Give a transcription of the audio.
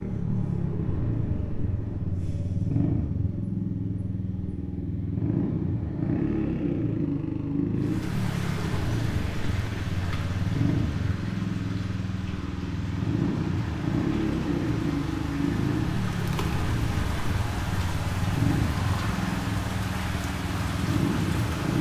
(no speech)